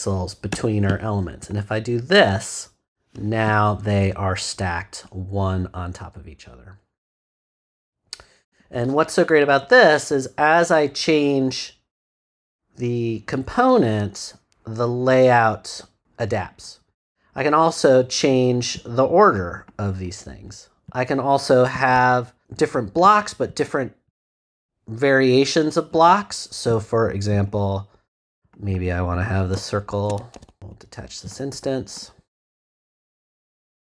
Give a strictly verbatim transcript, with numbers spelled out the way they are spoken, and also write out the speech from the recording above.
pixels between our elements. And if I do this, now they are stacked one on top of each other. And what's so great about this is as I change the component, the layout adapts. I can also change the order of these things. I can also have different blocks, but different variations of blocks. So for example, maybe I want to have the circle. We'll detach this instance.